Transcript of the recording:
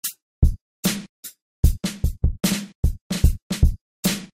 (no speech)